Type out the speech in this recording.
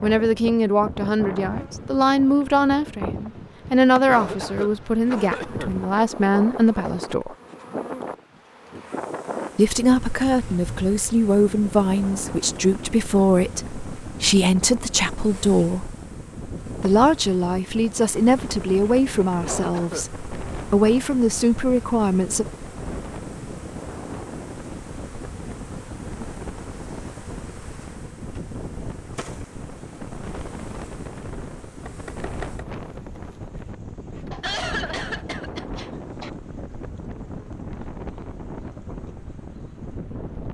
Whenever the king had walked 100 yards, the line moved on after him, and another officer was put in the gap between the last man and the palace door. Lifting up a curtain of closely woven vines which drooped before it, she entered the chapel door. The larger life leads us inevitably away from ourselves, away from the super requirements of